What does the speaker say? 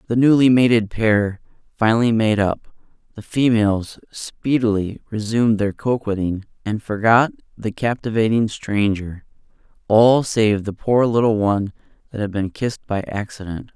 The newly mated pair finally made up. The females speedily resumed their coquetting and forgot the captivating stranger, all save the poor little one that had been kissed by accident.